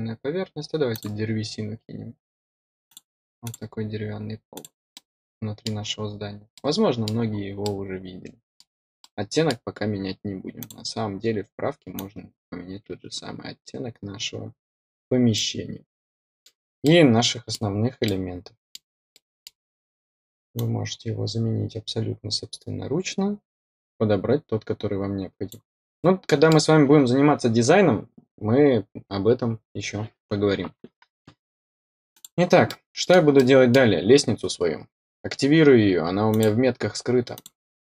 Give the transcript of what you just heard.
поверхность, а давайте древесину кинем. Вот такой деревянный пол внутри нашего здания. Возможно, многие его уже видели. Оттенок пока менять не будем. На самом деле в правке можно поменять тот же самый оттенок нашего помещения и наших основных элементов. Вы можете его заменить абсолютно собственноручно, подобрать тот, который вам необходим. Но когда мы с вами будем заниматься дизайном, мы об этом еще поговорим. Итак, что я буду делать далее? Лестницу свою. Активирую ее, она у меня в метках скрыта.